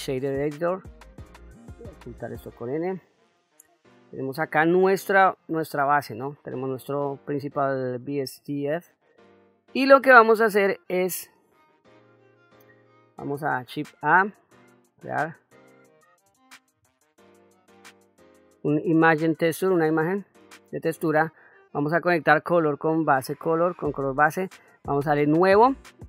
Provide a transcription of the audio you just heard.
Shader Editor. Voy a ocultar esto con N. Tenemos acá nuestra base, ¿no? Tenemos nuestro principal BSDF. Y lo que vamos a hacer es, vamos a Shift A, crear un Image Texture, una imagen de textura. Vamos a conectar color con base, color con color base. Vamos a darle nuevo